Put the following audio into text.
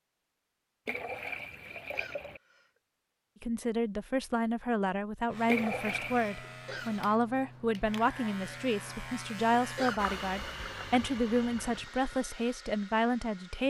Considered the first line of her letter without writing the first word, when Oliver, who had been walking in the streets with Mr. Giles for a bodyguard, entered the room in such breathless haste and violent agitation